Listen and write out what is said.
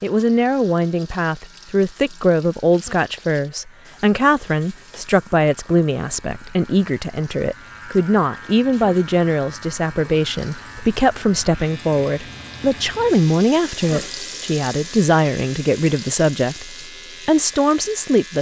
It was a narrow winding path through a thick grove of old Scotch firs, and Catherine, struck by its gloomy aspect, and eager to enter it, could not, even by the General's disapprobation, be kept from stepping forward. "A charming morning after it," she added, desiring to get rid of the subject. "And storms and sleetless.